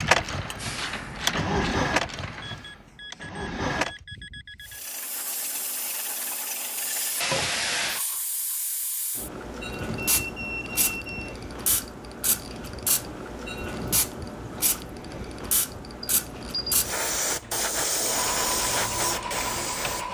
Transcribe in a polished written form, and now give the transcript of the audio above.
(no speech)